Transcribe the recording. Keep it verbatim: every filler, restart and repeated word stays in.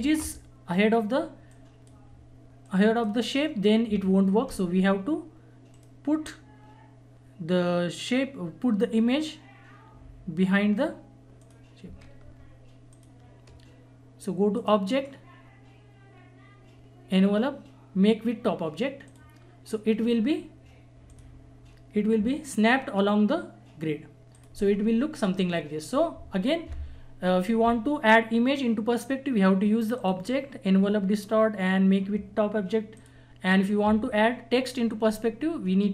is ahead of the ahead of the shape, then it won't work. So we have to put the shape, put the image behind the shape. So go to object, envelope, make with top object. So it will be it will be snapped along the grid. So it will look something like this. So again, uh, if you want to add image into perspective, you have to use the object, envelope, distort, and make with top object. And if you want to add text into perspective, we need